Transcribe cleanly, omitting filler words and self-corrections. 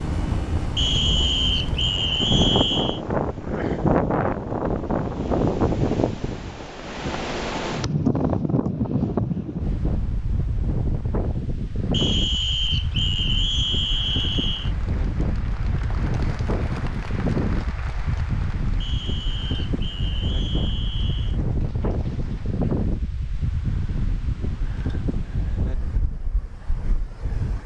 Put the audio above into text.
(no speech)